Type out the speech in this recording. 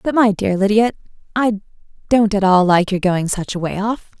But my dear Lydia, I don't at all like your going such a way off.